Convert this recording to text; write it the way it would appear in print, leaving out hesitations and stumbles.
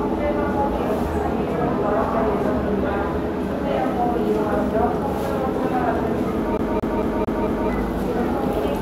(no speech)